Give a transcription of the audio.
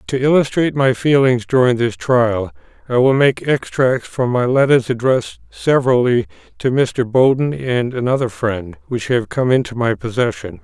To illustrate my feelings during this trial, I will make extracts from my letters addressed severally to Mr. Bowden and another friend, which have come into my possession.